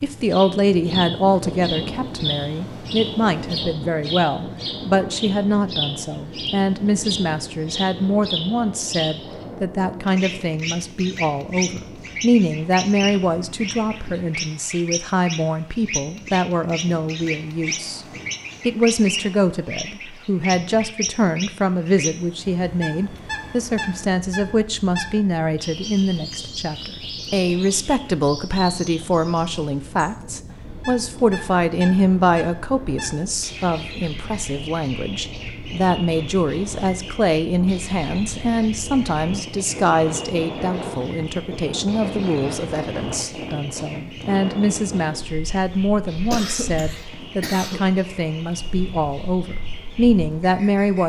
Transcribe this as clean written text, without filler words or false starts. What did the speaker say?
If the old lady had altogether kept Mary, it might have been very well, but she had not done so, and Mrs. Masters had more than once said that that kind of thing must be all over, meaning that Mary was to drop her intimacy with high-born people that were of no real use. It was Mr. Gotobed, who had just returned from a visit which he had made, the circumstances of which must be narrated in the next chapter. A respectable capacity for marshalling facts was fortified in him by a copiousness of impressive language that made juries as clay in his hands and sometimes disguised a doubtful interpretation of the rules of evidence done so. And Mrs. Masters had more than once said that that kind of thing must be all over, meaning that Mary was